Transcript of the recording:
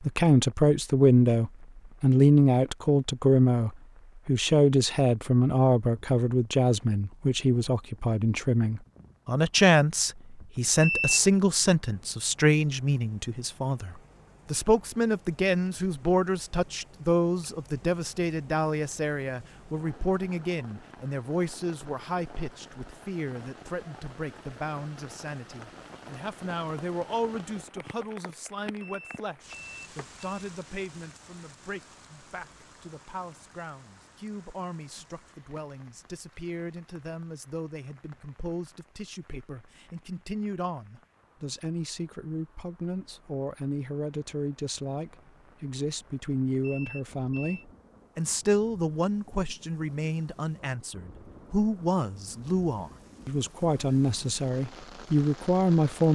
The Count approached the window, and leaning out called to Grimaud, who showed his head from an arbour covered with jasmine, which he was occupied in trimming. On a chance, he sent a single sentence of strange meaning to his father. The spokesmen of the gens whose borders touched those of the devastated Dalias area were reporting again, and their voices were high-pitched with fear that threatened to break the bounds of sanity. In half an hour they were all reduced to huddles of slimy wet flesh that dotted the pavement from the break back to the palace grounds. Cube armies struck the dwellings, disappeared into them as though they had been composed of tissue paper, and continued on. Does any secret repugnance or any hereditary dislike exist between you and her family? And still the one question remained unanswered. Who was Luar? It was quite unnecessary. You require my former